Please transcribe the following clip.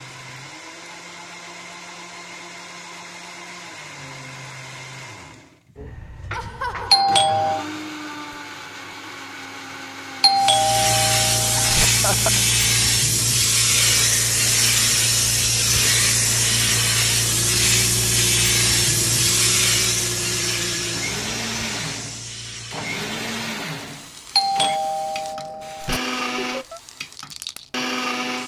(no speech)